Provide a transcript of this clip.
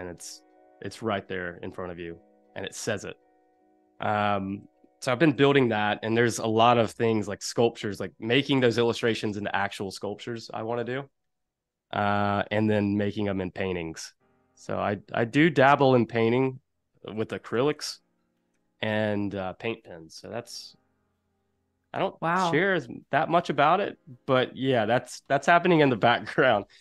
and it's right there in front of you, and it says it. So I've been building that, and there's a lot of things like sculptures, like making those illustrations into actual sculptures I want to do, and then making them in paintings. So I do dabble in painting with acrylics and paint pens. So I don't share that much about it, but yeah, that's happening in the background.